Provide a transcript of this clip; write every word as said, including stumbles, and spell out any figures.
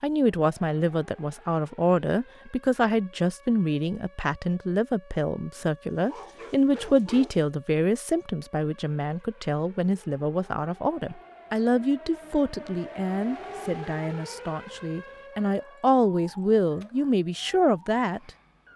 I knew it was my liver that was out of order because I had just been reading a patent liver pill circular in which were detailed the various symptoms by which a man could tell when his liver was out of order. "I love you devotedly, Anne," said Diana staunchly, "and I always will. You may be sure of that."